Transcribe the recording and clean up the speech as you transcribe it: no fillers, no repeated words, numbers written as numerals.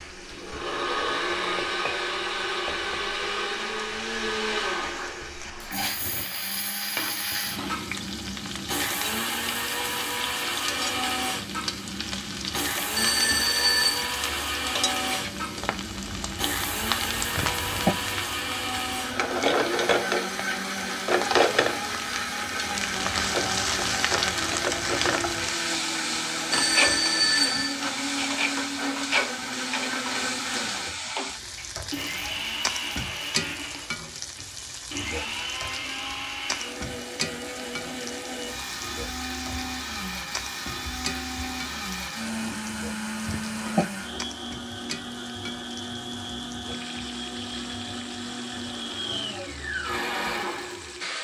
(no speech)